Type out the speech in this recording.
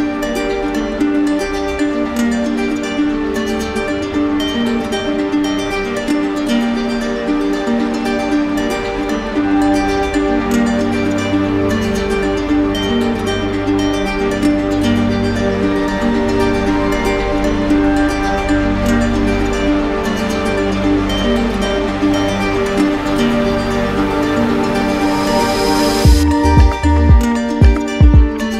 (no speech)